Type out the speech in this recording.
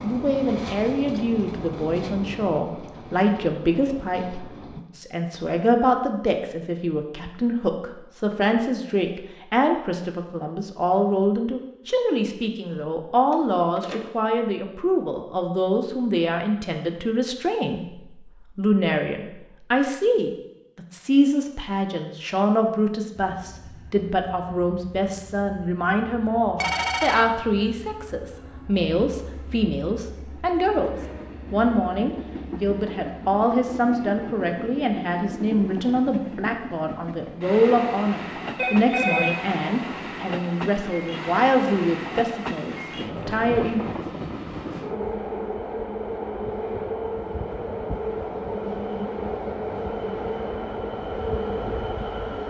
You wave an aerial view to the boys on shore, light your biggest pipe, and swagger about the decks as if you were Captain Hook, Sir Francis Drake, and Christopher Columbus all rolled into. Generally speaking, though, all laws require the approval of those whom they are intended to restrain. Lunarian. I see. But Caesar's pageant, shorn of Brutus' bust, did but of Rome's best son remind her more. There are 3 sexes, males, females, and girls. One morning, Gilbert had all his sums done correctly and had his name written on the blackboard on the roll of honor. The next morning Anne, having wrestled wildly with vesicles the entire evening,